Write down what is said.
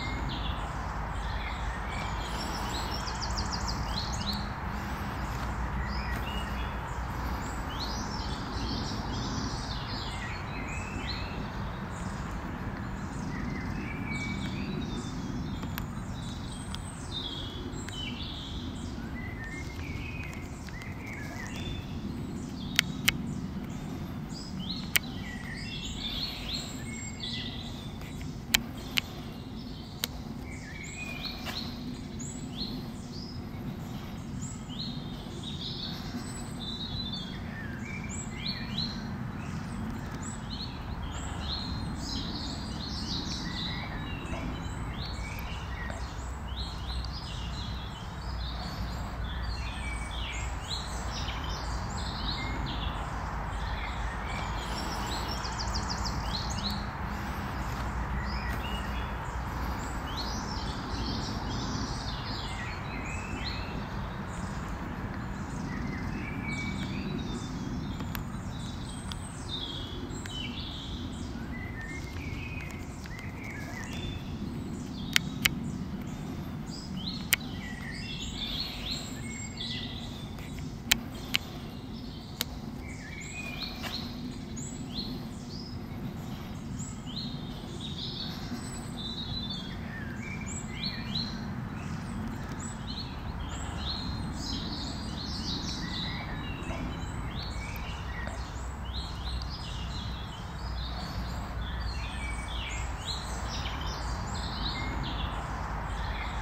(no speech)